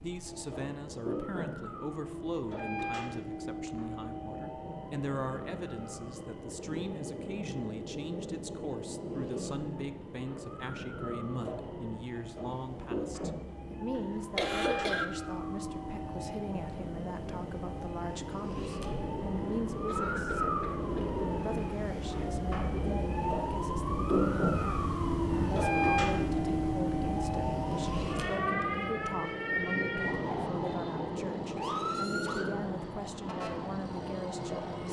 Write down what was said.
These savannas are apparently overflowed in times of exceptionally high water, and there are evidences that the stream has occasionally changed its course through the sun-baked banks of ashy gray mud in years long past. It means that Brother George thought Mr. Peck was hitting at him in that talk about the large commerce, and it means business, and Brother Garish has made a beginning that guesses the beginning of the end, and thus we're all ready to take hold against it, which broke into eager talk among the people before they got out of church, and which began with the question whether one of the Garish children